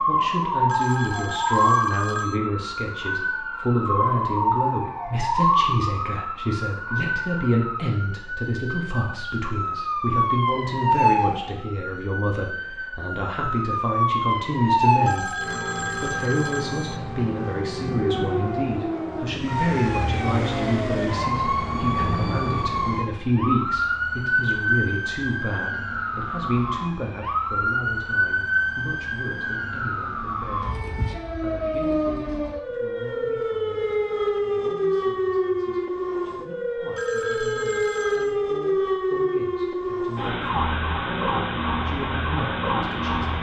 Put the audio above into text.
What should I do with your strong, narrow, vigorous sketches, full of variety and glow? Mr. Cheesacre, she said, let there be an end to this little farce between us. We have been wanting very much to hear of your mother, and are happy to find she continues to mend. But her illness must have been a very serious one indeed. I should be very much obliged to you for a receipt, if you can command it within a few weeks. It is really too bad. It has been too bad for a long time. Much worse than anyone can bear. At the beginning of the week,